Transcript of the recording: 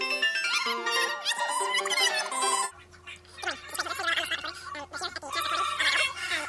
(no speech)